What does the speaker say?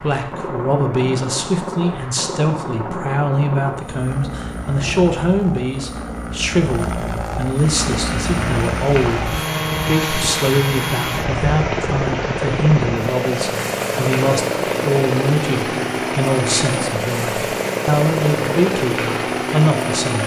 Black robber bees are swiftly and stealthily prowling about the combs, and the short home bees, shriveled and listless as if they were old, creep slowly about without trying to hinder the robbers, having lost all motive and all sense of life. However, the beekeeper are not the same.